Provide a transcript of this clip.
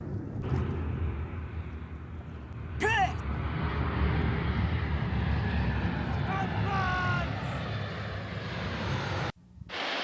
(no speech)